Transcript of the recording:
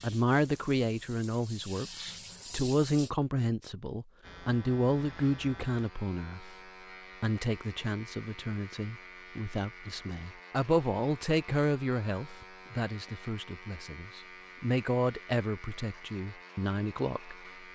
admire the Creator and all his works, to us incomprehensible, and do all the good you can upon earth, and take the chance of eternity without dismay. Above all, take care of your health. That is the first of blessings. May God ever protect you. 9 o'clock.